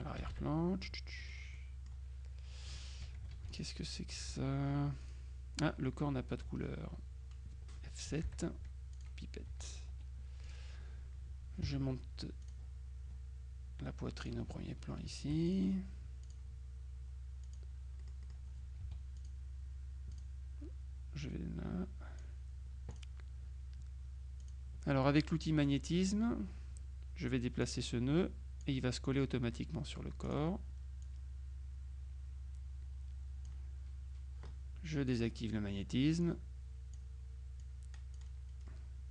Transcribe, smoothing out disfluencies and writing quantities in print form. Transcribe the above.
Arrière-plan. Qu'est-ce que c'est que ça? Ah, le corps n'a pas de couleur. F7. Pipette. Je monte la poitrine au premier plan ici. Je vais là. Alors avec l'outil magnétisme, je vais déplacer ce nœud et il va se coller automatiquement sur le corps. Je désactive le magnétisme.